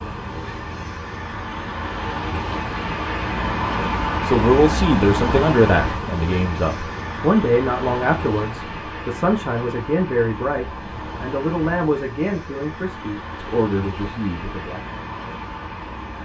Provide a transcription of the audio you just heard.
Silver will see there's something under that, and the game's up. One day, not long afterwards, the sunshine was again very bright, and the little lamb was again feeling frisky. Order was received with a black.